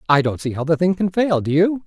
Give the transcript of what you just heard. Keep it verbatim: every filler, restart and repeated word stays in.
I don't see how the thing can fail, do you?